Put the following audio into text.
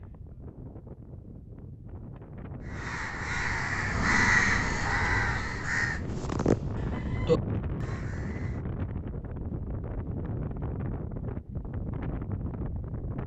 (no speech)